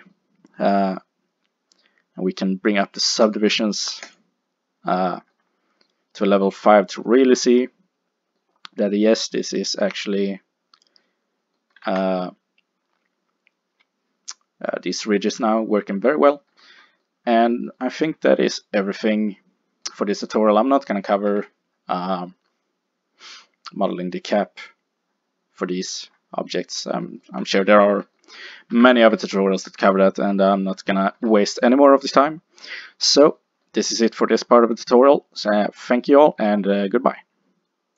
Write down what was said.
And we can bring up the subdivisions to level 5 to really see that yes, this is actually these ridges now working very well. And I think that is everything for this tutorial. I'm not going to cover modeling the cap for these objects. I'm sure there are many other tutorials that cover that, and I'm not gonna waste any more of this time. So this is it for this part of the tutorial. So thank you all, and goodbye.